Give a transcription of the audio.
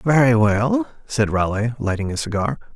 "Very well," said Raleigh, lighting a cigar.